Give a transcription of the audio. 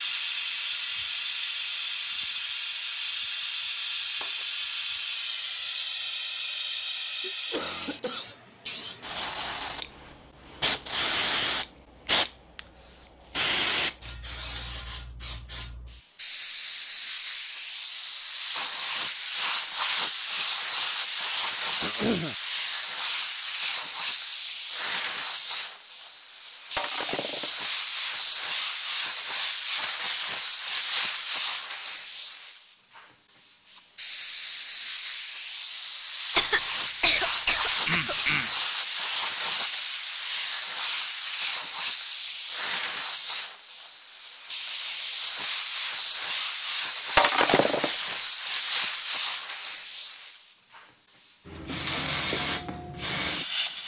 (no speech)